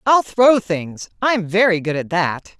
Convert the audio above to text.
I'll throw things. I'm very good at that.